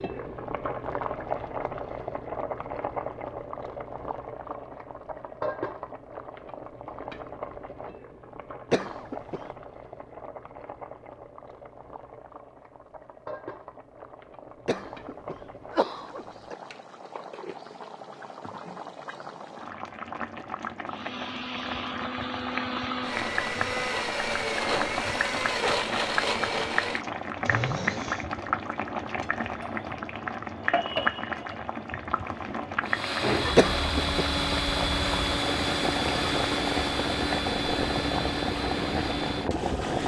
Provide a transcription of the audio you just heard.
(no speech)